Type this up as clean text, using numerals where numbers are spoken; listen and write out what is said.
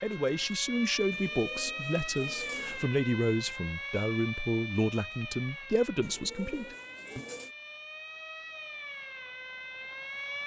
Anyway, she soon showed me books, letters from Lady Rose, from Dalrymple, Lord Lackington. The evidence was complete.